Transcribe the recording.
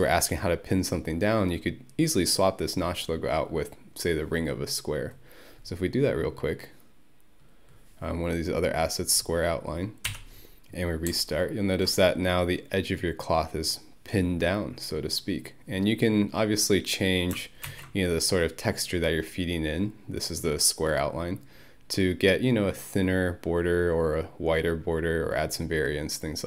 we're asking how to pin something down, you could easily swap this notch logo out with, say, the ring of a square. So if we do that real quick, one of these other assets, square outline, and we restart, you'll notice that now the edge of your cloth is pinned down, so to speak. And you can obviously change, the sort of texture that you're feeding in. This is the square outline, to get, a thinner border or a wider border, or add some variance, things like that.